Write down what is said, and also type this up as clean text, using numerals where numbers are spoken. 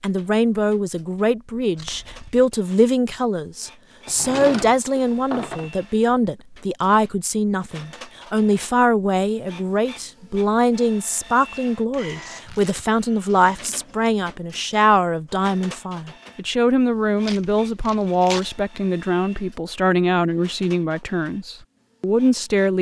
and the rainbow was a great bridge built of living colours, so dazzling and wonderful that beyond it the eye could see nothing, only far away a great, blinding, sparkling glory where the fountain of life sprang up in a shower of diamond fire. It showed him the room and the bills upon the wall respecting the drowned people starting out and receding by turns. A wooden stair